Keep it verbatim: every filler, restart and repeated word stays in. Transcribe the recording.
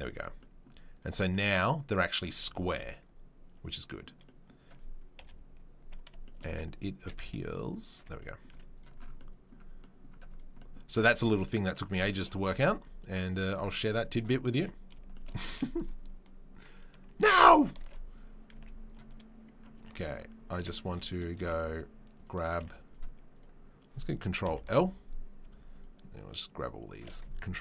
There we go. And so now they're actually square, which is good. And it appears, there we go. So that's a little thing that took me ages to work out, and uh, I'll share that tidbit with you. No! Okay, I just want to go grab, let's go Control L. And let's grab all these. Control